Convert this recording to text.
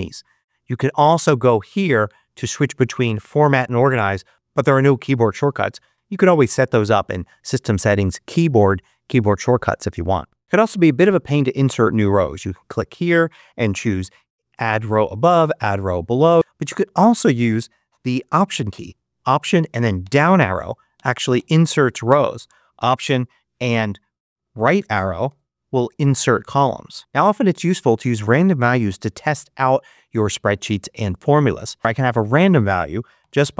keys. You can also go here to switch between format and organize, but there are no keyboard shortcuts. You can always set those up in System Settings, Keyboard shortcuts if you want. It can also be a bit of a pain to insert new rows. You can click here and choose Add Row Above, Add Row Below, but you could also use the Option key. Option and then down arrow actually inserts rows. Option and right arrow will insert columns. Now often it's useful to use random values to test out your spreadsheets and formulas. I can have a random value just